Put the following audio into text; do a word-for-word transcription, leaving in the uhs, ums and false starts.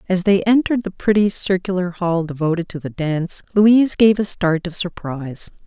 As they entered the pretty circular hall devoted to the dance, Louise gave a start of surprise.